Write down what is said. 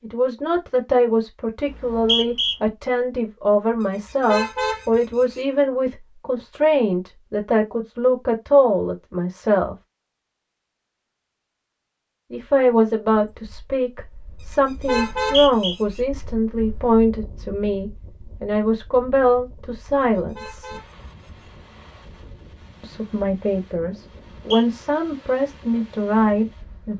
It was not that I was particularly attentive over myself, for it was even with constraint that I could look at all at myself. If I was about to speak, something wrong was instantly pointed to me, and I was compelled to silence. Of my papers, when some pressed me to write, the